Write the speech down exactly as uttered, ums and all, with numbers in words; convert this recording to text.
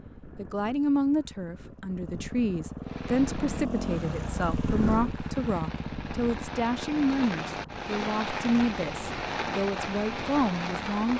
The gliding among the turf under the trees thence precipitated itself from rock to rock till its dashing murmurs were lost in the abyss, though its white foam was long